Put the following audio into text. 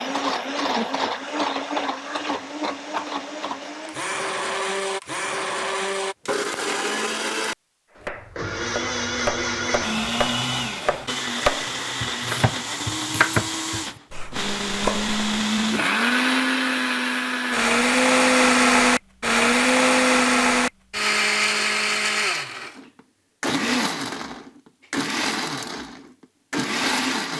(no speech)